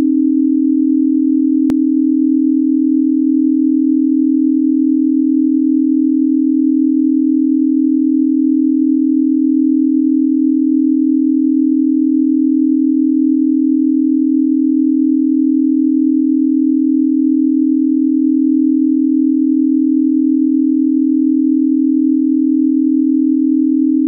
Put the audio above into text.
(no speech)